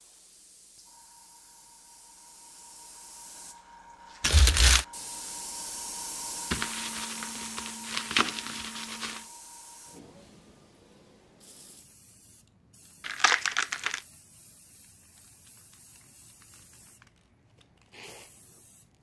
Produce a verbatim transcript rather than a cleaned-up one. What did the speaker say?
(no speech)